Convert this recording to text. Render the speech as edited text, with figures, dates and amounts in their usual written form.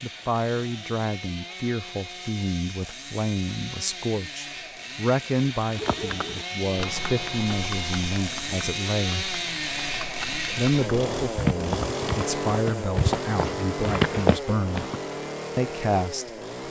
The fiery dragon, fearful fiend, with flame was scorched. Reckoned by feet it was 50 measures in length as it lay. Then the baleful pole, its fire belched out and bright flames burned. They cast